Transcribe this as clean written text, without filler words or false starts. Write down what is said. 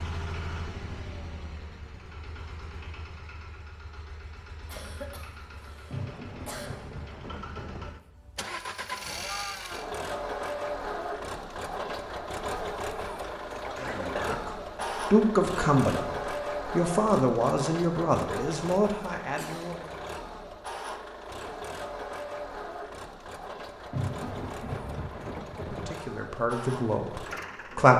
Duke of Cumberland. Your father was, and your brother is, Lord High Admiral. Particular part of the globe. Clap.